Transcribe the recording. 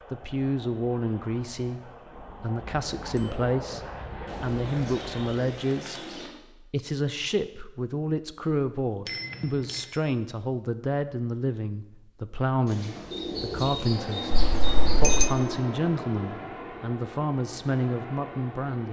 The pews are worn and greasy, and the cassocks in place, and the hymn books on the ledges. It is a ship with all its crew aboard, timbers strained to hold the dead and the living, the ploughmen, the carpenters, the fox-hunting gentlemen, and the farmers smelling of mutton brandy.